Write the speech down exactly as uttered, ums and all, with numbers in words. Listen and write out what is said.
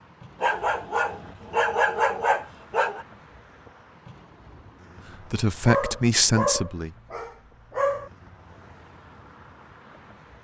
that affect me sensibly.